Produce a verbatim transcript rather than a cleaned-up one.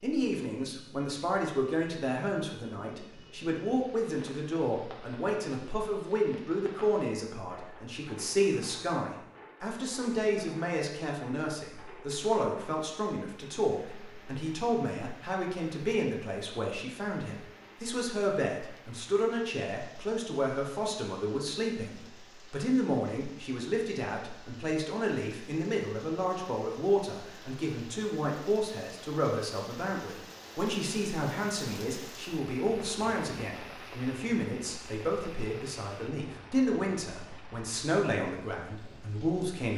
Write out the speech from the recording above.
In the evenings, when the Spiders were going to their homes for the night, she would walk with them to the door and wait till a puff of wind blew the corn ears apart and she could see the sky. After some days of Maya's careful nursing, the swallow felt strong enough to talk, and he told Maya how he came to be in the place where she found him. This was her bed, and stood on a chair close to where her foster mother was sleeping. But in the morning, she was lifted out and placed on a leaf in the middle of a large bowl of water and given two white horsehairs to row herself about with. When she sees how handsome he is, she will be all smiles again, and in a few minutes they both appeared beside the leaf. In the winter, when snow lay on the ground and wolves came